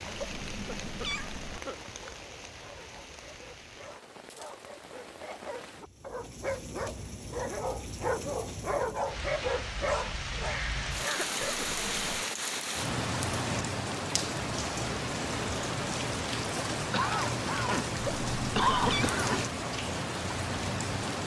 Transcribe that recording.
(no speech)